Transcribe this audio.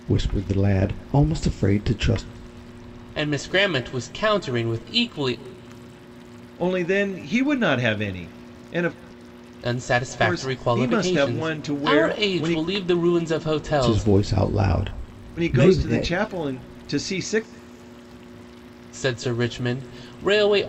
whispered the lad, almost afraid to trust. And Miss Grammont was countering with equally... Only then he would not have any, and of unsatisfactory qualifications. He must have one to wear. Our age will leave the ruins of hotels. His voice out loud. When he goes to the chapel and to see sick, said Sir Richmond. Railway